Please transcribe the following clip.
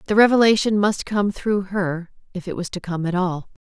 The revelation must come through her, if it was to come at all.